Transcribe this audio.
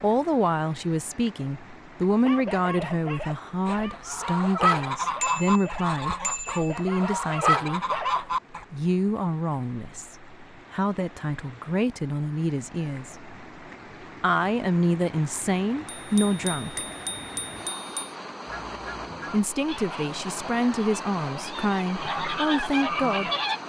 All the while she was speaking, the woman regarded her with a hard, stony gaze, then replied, coldly and decisively, "You are wrong, miss." How that title grated on Alita's ears. "I am neither insane nor drunk." Instinctively, she sprang to his arms, crying, "Oh, thank God!"